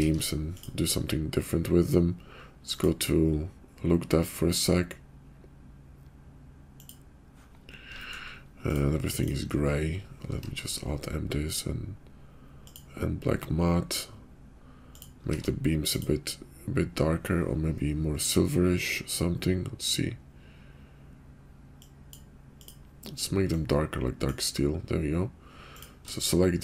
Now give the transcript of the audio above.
games and do something different with them. Let's go to look dev for a sec. And everything is gray. Let me just Alt-M this and black matte. Make the beams a bit darker, or maybe more silverish something. Let's see. Let's make them darker, like dark steel. There we go. So select